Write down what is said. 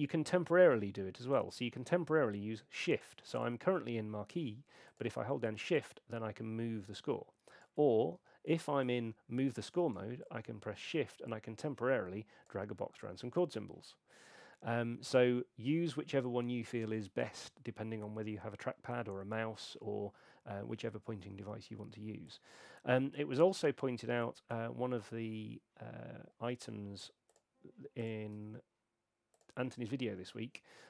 you can temporarily do it as well. So you can temporarily use Shift. So I'm currently in Marquee, but if I hold down Shift, then I can move the score. Or if I'm in Move the Score mode, I can press Shift and I can temporarily drag a box around some chord symbols. So use whichever one you feel is best, depending on whether you have a trackpad or a mouse or whichever pointing device you want to use. It was also pointed out one of the items in Anthony's video this week